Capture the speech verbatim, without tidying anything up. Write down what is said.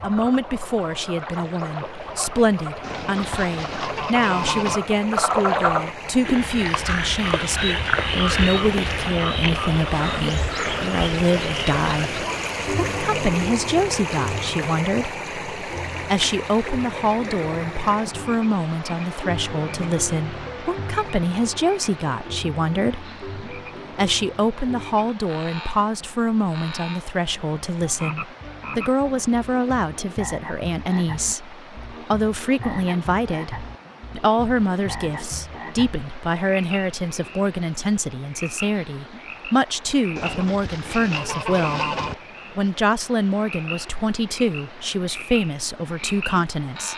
A moment before she had been a woman, splendid, unafraid. Now she was again the schoolgirl, too confused and ashamed to speak. There was nobody to care anything about me, where I live or die. What company has Josie got, she wondered, as she opened the hall door and paused for a moment on the threshold to listen. What company has Josie got, she wondered, as she opened the hall door and paused for a moment on the threshold to listen. The girl was never allowed to visit her Aunt Annice, although frequently invited. All her mother's gifts, deepened by her inheritance of Morgan intensity and sincerity, much too of the Morgan firmness of will. When Jocelyn Morgan was twenty-two, she was famous over two continents.